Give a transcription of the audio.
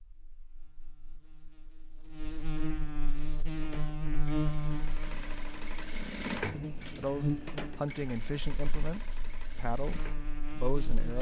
Those hunting and fishing implements, paddles, bows and arrows.